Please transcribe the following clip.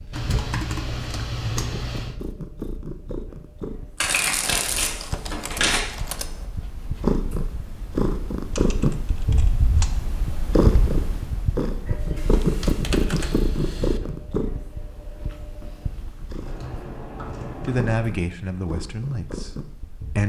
To the navigation of the Western Lakes.